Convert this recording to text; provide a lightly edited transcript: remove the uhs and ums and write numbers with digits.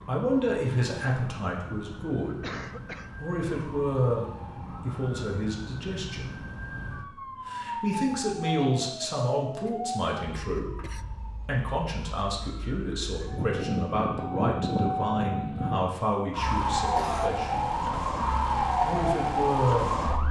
I wonder if his appetite was good, or if also his digestion. Methinks at meals some odd thoughts might intrude, and conscience ask a curious sort of question about the right to divine how far we should set the flesh. Or if it were